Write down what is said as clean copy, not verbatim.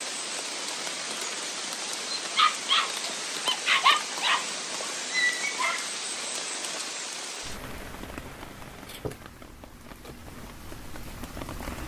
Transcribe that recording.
(no speech)